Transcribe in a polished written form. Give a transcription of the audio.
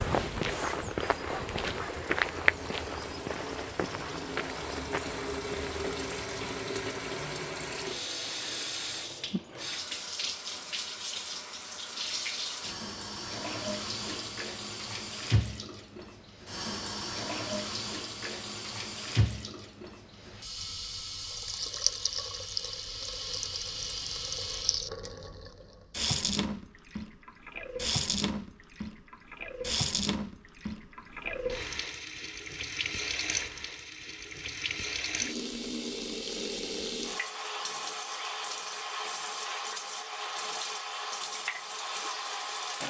(no speech)